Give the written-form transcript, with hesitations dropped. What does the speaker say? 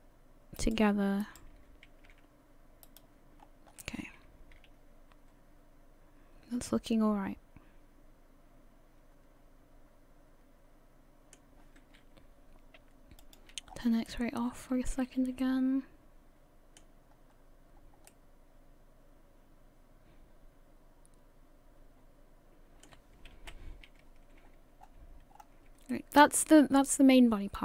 together. Okay. That's looking alright. Turn X-ray off for a second again. Right, that's the main body part.